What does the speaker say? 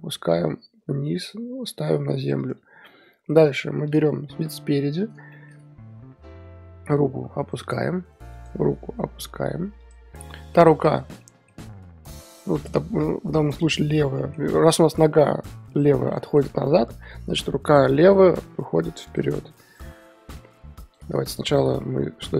Опускаем вниз, ставим на землю. Дальше мы берем вид спереди, руку опускаем, Та рука, вот это в данном случае левая, раз у нас нога левая отходит назад, значит рука левая выходит вперед. Давайте сначала мы что